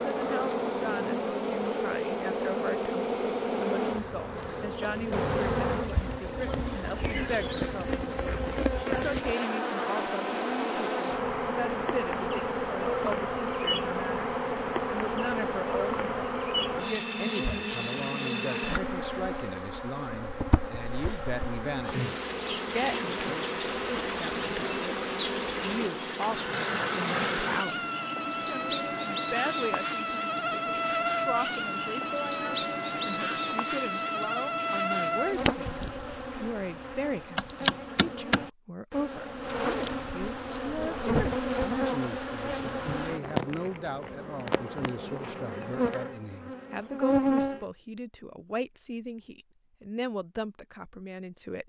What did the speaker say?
Now John as he came crying after a hard tumble and was consoled, as Johnny whispered Jennifer in secret, and Elsie begged to come. She saw Katie making all pleasant and sweet, without a bit of the dictatorial elder sister in her manner, and with none of her old yet anybody come along and does anything striking in this line, and you bet me vanity. Get me. You also have power. Badly I sometimes think crossing and grateful I am, and how stupid and slow are my words. You are a very kind creature. Moreover, I see you are a friend. They have no doubt at all concerning the sort of stuff you're in here. Have the gold crucible heated to a white seething heat, and then we'll dump the copper man into it